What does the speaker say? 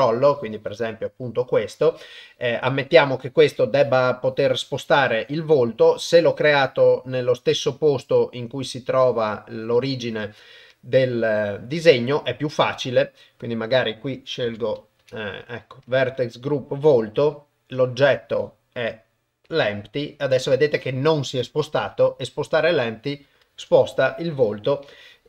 quindi per esempio appunto questo, ammettiamo che questo debba poter spostare il volto. Se l'ho creato nello stesso posto in cui si trova l'origine del disegno è più facile, quindi magari qui scelgo ecco, vertex group volto, l'oggetto è l'empty, adesso vedete che non si è spostato, e spostare l'empty sposta il volto